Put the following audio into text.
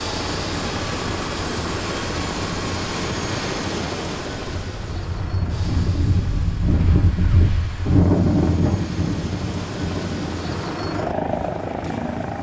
(no speech)